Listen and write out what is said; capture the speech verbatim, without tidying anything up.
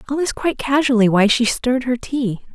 almost quite casually, while she stirred her tea.